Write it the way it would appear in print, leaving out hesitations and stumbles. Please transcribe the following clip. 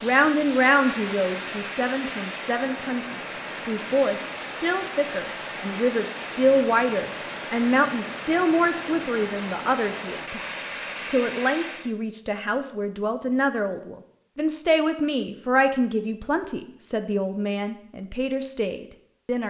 Round and round he rode through 7 times 7 countries, through forests still thicker, and rivers still wider, and mountains still more slippery than the others he had passed, till at length he reached a house where dwelt another old wolf. "Then stay with me, for I can give you plenty," said the old man, and Peter stayed. Dinner